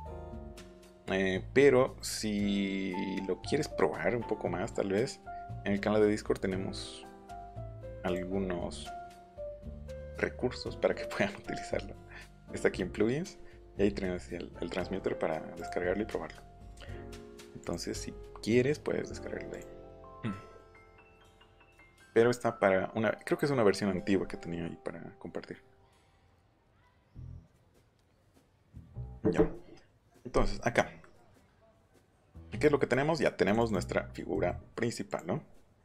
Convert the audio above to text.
Pero si lo quieres probar un poco más, tal vez en el canal de Discord tenemos algunos recursos para que puedan utilizarlo. Está aquí en plugins y ahí tienes el transmitter para descargarlo y probarlo. Entonces si quieres puedes descargarlo de ahí. Pero está para creo que es una versión antigua que tenía ahí para compartir. Ya. Entonces acá, ¿qué es lo que tenemos? Ya tenemos nuestra figura principal, ¿no?